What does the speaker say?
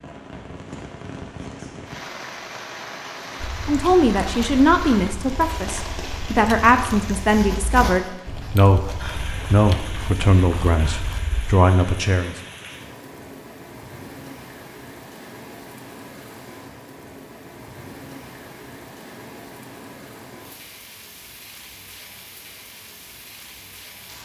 and told me that she should not be missed till breakfast, that her absence must then be discovered. No, no, returned Lord Grant, drawing up a chair.